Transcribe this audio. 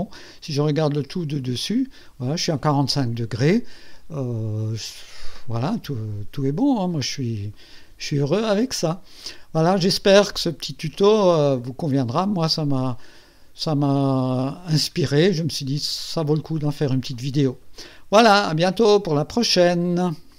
Si je regarde le tout de dessus, voilà, je suis à 45 degrés. Voilà, tout est bon, hein. Moi je suis heureux avec ça. Voilà, j'espère que ce petit tuto vous conviendra. Moi ça m'a inspiré, je me suis dit ça vaut le coup d'en faire une petite vidéo. Voilà, à bientôt pour la prochaine.